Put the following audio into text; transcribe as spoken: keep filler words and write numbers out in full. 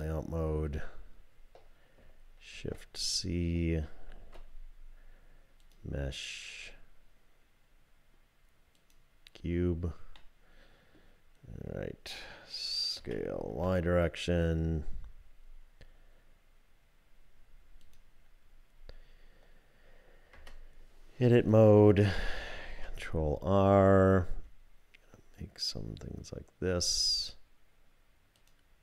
layout mode, Shift C, mesh, cube. All right, scale Y direction. Edit mode, Control R, make some things like this.